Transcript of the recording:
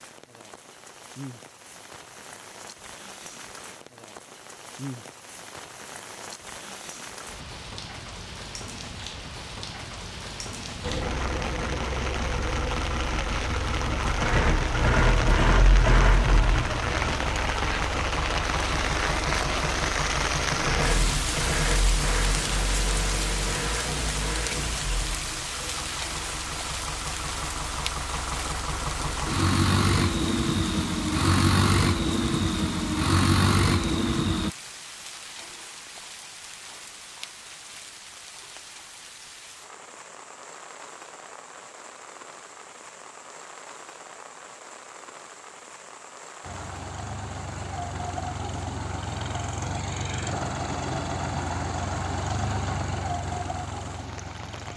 (no speech)